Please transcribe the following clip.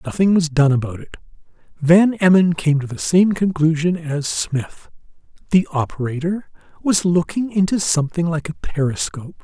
Nothing was done about it. Van Emmen came to the same conclusion as Smith. The operator was looking into something like a periscope.